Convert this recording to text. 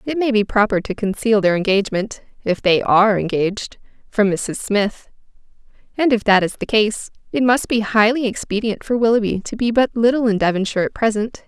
It may be proper to conceal their engagement, if they are engaged, from Mrs. Smith. And if that is the case, it must be highly expedient for Willoughby to be but little in Devonshire at present,